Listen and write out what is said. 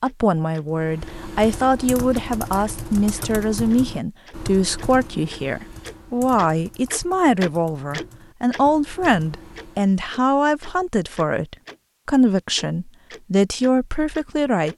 Upon my word, I thought you would have asked Mr. Razumihin to escort you here. Why, it's my revolver, an old friend, and how I've hunted for it. Conviction that you're perfectly right.